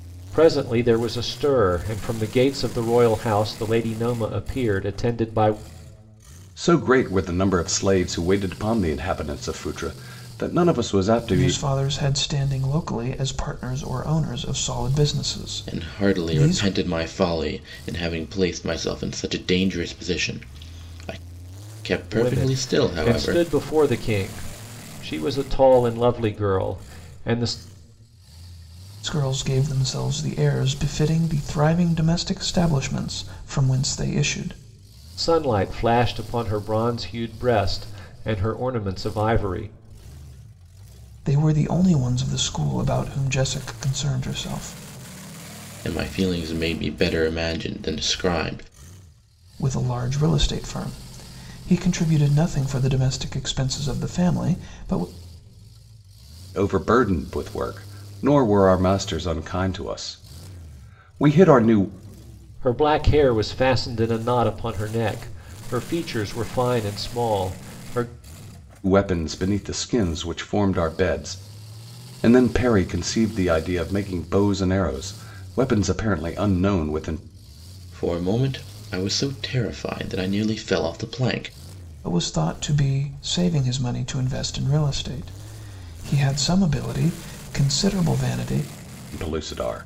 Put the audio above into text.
Presently there was a stir, and from the gates of the royal house the Lady Noma appeared, attended by... So great were the number of slaves who waited upon the inhabitants of Phutra that none of us was apt to be... These fathers had standing locally as partners or owners of solid businesses. And heartily repented my folly in having placed myself in such a dangerous position. I kept perfectly still, however, and stood before the king. She was a tall and lovely girl, and the girls gave themselves the airs befitting the thriving domestic establishments from whence they issued. Sunlight flashed upon her bronze-hued breast and her ornaments of ivory. They were the only ones of the school about whom Jessica concerned herself. And my feelings made me better imagined than described. With a large real estate firm, he contributed nothing for the domestic expenses of the family, but overburdened with work. Nor were our masters unkind to us. We hid our new... Her black hair was fastened in a knot upon her neck. Her features were fine and small. Her weapons beneath the skins which formed our beds. And then Perry conceived the idea of making bows and arrows, weapons apparently unknown within... For a moment, I was so terrified that I nearly fell off the plank. It was thought to be saving his money to invest in real estate. He had some ability, considerable vanity, Pellucidar,